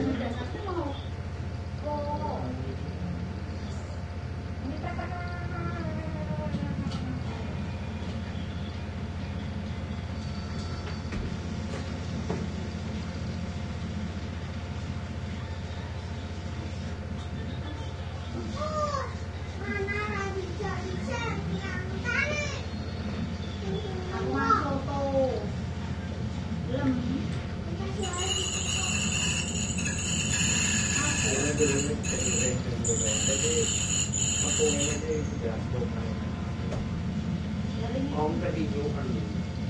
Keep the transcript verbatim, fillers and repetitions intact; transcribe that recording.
Jadi om tadi itu kan